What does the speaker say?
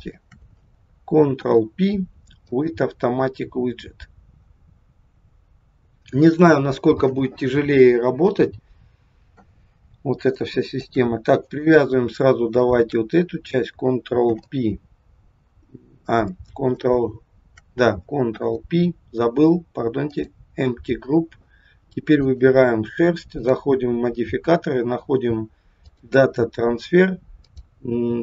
Ctrl-P, with Automatic Widget. Не знаю, насколько будет тяжелее работать вот эта вся система. Так, привязываем сразу, давайте вот эту часть, Ctrl-P. Ctrl-P, забыл, пардонте, Empty Group. Теперь выбираем шерсть, заходим в модификаторы, находим Data Transfer.